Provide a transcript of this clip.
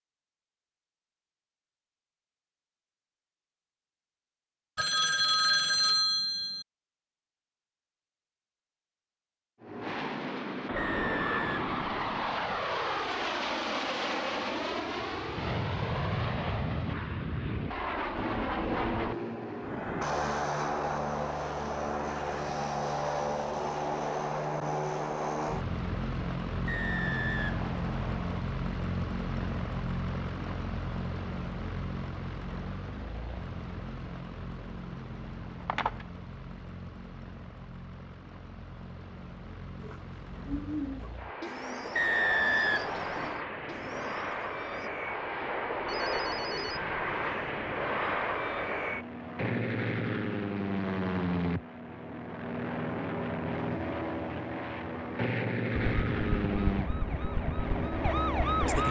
(no speech)